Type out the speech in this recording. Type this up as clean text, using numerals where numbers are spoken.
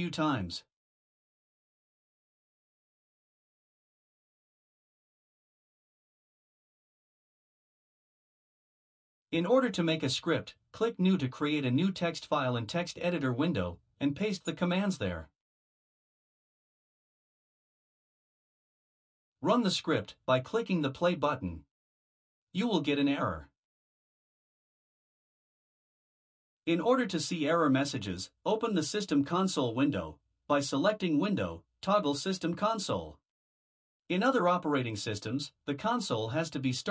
few times. In order to make a script, click New to create a new text file in Text Editor window, and paste the commands there. Run the script by clicking the play button. You will get an error. In order to see error messages, open the System Console window by selecting Window, toggle System Console. In other operating systems, the console has to be started